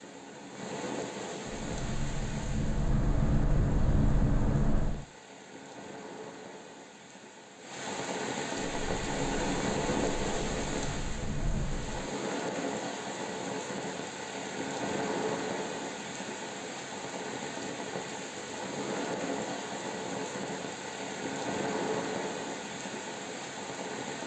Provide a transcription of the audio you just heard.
(no speech)